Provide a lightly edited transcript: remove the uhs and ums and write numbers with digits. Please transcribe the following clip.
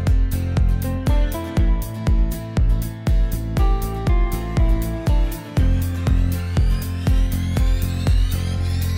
(no speech)